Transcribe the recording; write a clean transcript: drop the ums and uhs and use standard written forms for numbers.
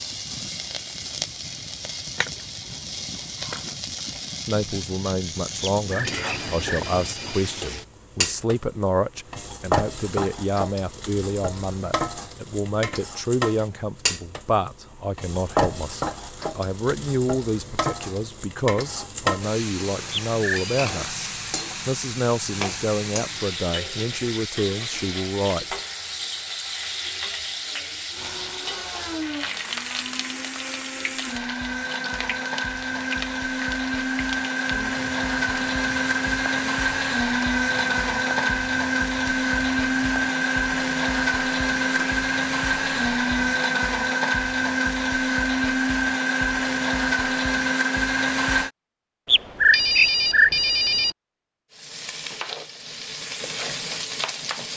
Naples will remain much longer. I shall ask the question. We'll sleep at Norwich and hope to be at Yarmouth early on Monday. It will make it truly uncomfortable, but I cannot help myself. I have written you all these particulars because I know you like to know all about us. Mrs. Nelson is going out for a day. When she returns, she will write.